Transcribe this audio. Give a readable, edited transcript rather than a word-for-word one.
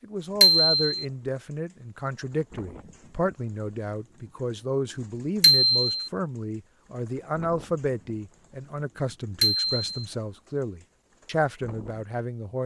It was all rather indefinite and contradictory, partly, no doubt, because those who believe in it most firmly are the analphabeti and unaccustomed to express themselves clearly. Chaffed him about having the horn